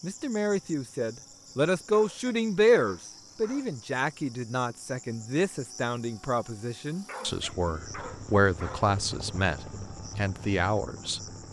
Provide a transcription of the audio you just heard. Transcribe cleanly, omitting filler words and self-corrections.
Mr. Merrithew said, "Let us go shooting bears." But even Jackie did not second this astounding proposition. Were where the classes met, and the hours.